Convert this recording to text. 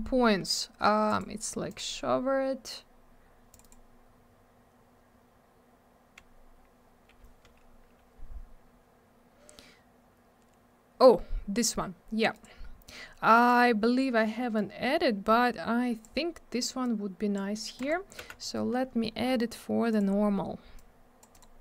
points. It's like Chevrolet. Oh, this one. Yeah. I believe I haven't added, but I think this one would be nice here. So let me add it for the normal.